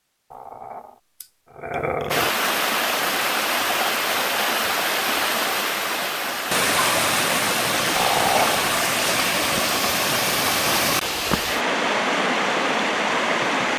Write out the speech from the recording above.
(no speech)